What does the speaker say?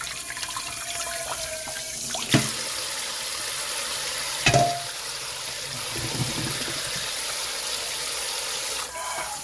(no speech)